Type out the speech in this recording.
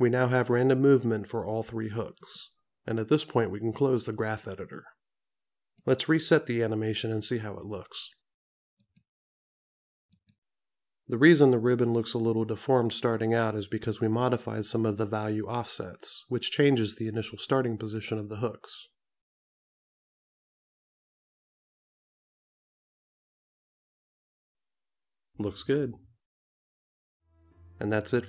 We now have random movement for all 3 hooks, and at this point we can close the graph editor. Let's reset the animation and see how it looks. The reason the ribbon looks a little deformed starting out is because we modified some of the value offsets, which changes the initial starting position of the hooks. Looks good. And that's it